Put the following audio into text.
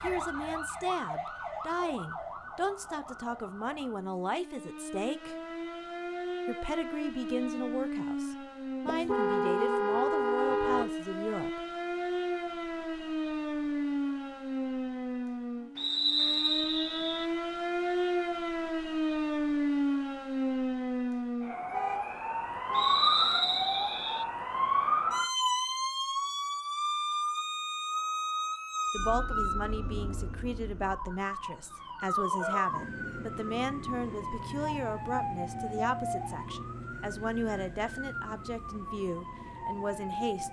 Here's a man stabbed, dying. Don't stop to talk of money when a life is at stake. Your pedigree begins in a workhouse. Mine can be dated from all the royal palaces of Europe. The bulk of his money being secreted about the mattress, as was his habit. But the man turned with peculiar abruptness to the opposite section, as one who had a definite object in view and was in haste